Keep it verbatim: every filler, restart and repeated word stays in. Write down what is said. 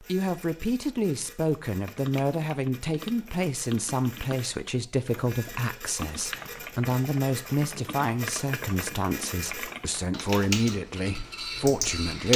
You have repeatedly spoken of the murder having taken place in some place which is difficult of access, and under most mystifying circumstances. Was sent for immediately. Fortunately,